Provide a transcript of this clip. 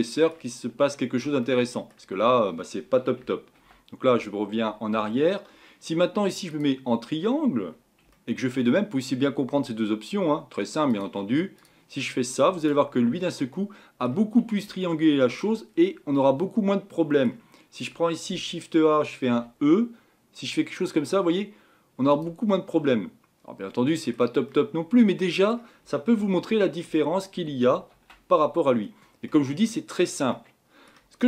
qu'il se passe quelque chose d'intéressant. Parce que là, c'est pas top top. Donc là, je reviens en arrière. Si maintenant, ici, je me mets en triangle, et que je fais de même, pour essayer de bien comprendre ces deux options, hein, très simple, bien entendu. Si je fais ça, vous allez voir que lui, d'un seul coup, a beaucoup plus triangulé la chose, et on aura beaucoup moins de problèmes. Si je prends ici Shift A, je fais un E. Si je fais quelque chose comme ça, vous voyez, on aura beaucoup moins de problèmes. Alors, bien entendu, c'est pas top top non plus, mais déjà, ça peut vous montrer la différence qu'il y a par rapport à lui. Et comme je vous dis, c'est très simple.